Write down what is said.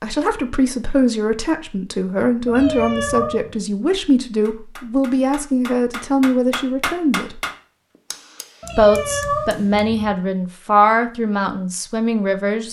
I shall have to presuppose your attachment to her, and to enter on the subject as you wish me to do, will be asking her to tell me whether she returns it. Boats, but many had ridden far through mountains, swimming rivers,